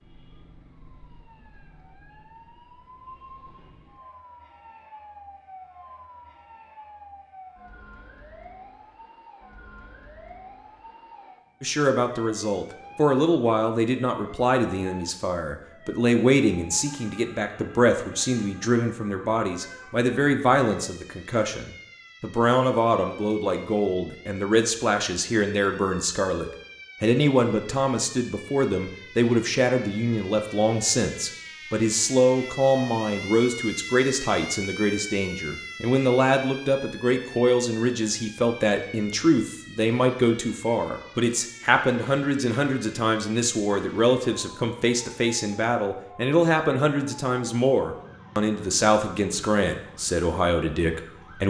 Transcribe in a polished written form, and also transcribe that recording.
Sure about the result. For a little while they did not reply to the enemy's fire, but lay waiting and seeking to get back the breath which seemed to be driven from their bodies by the very violence of the concussion. The brown of autumn glowed like gold, and the red splashes here and there burned scarlet. Had anyone but Thomas stood before them, they would have shattered the Union left long since, but his slow, calm mind rose to its greatest heights in the greatest danger, and when the lad looked up at the great coils and ridges he felt that, in truth, they might go too far. But it's happened hundreds and hundreds of times in this war that relatives have come face to face in battle, and it'll happen hundreds of times more. On into the South against Grant, said Ohio to Dick, and